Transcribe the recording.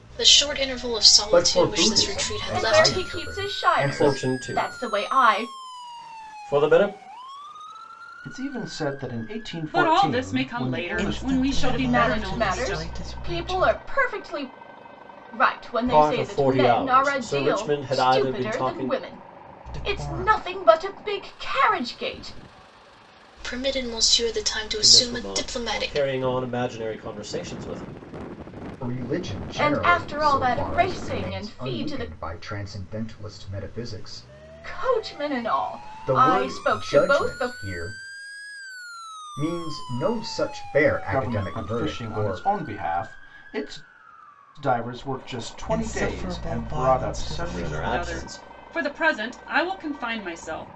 The short interval of solitude which this retreat had left him. He keeps his shiner. And fortune too. That's the way For the better. It's even said that in 1814... But all this may come later, when we shall be better known. People are perfectly right when they say that men are a deal stupider than women. It's nothing but a big carriage gate. Permitted Monsieur the time to assume a diplomatic... Carrying on imaginary conversations with him. Religion and after all that racing and feed to the... by transcendentalist metaphysics. Coachman and all. I spoke to both the... here means no such bare academic verdict on its own behalf. Its divers worked just 20 days and brought up 7 absence. For the present, I will confine myself